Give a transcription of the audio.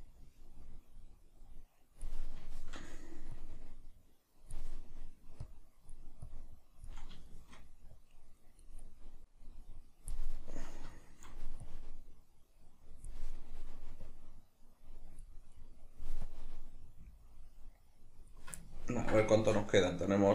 A ver cuánto nos quedan. Tenemos